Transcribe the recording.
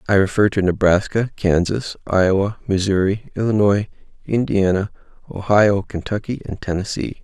I refer to Nebraska, Kansas, Iowa, Missouri, Illinois, Indiana, Ohio, Kentucky, and Tennessee.